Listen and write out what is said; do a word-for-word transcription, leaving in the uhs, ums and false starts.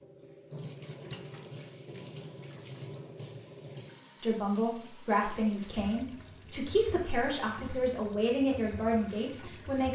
Mister Bumble, grasping his cane, to keep the parish officers awaiting at your garden gate when they